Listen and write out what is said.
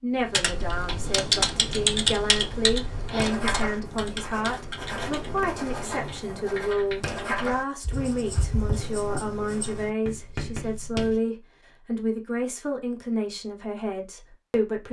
"Never, madame," said Dr. Dean gallantly, laying his hand upon his heart. "You are quite an exception to the rule." "At last we meet, Monsieur Armand Gervais," she said slowly, and with a graceful inclination of her head. "But